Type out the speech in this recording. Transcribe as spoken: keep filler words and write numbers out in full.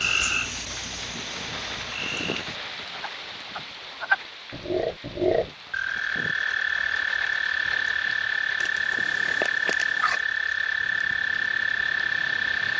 (no speech)